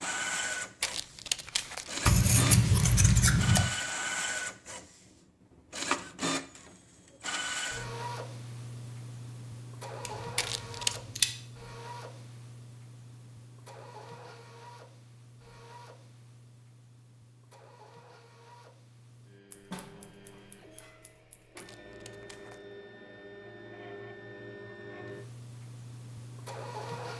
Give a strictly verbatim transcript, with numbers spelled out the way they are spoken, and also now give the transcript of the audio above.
(no speech)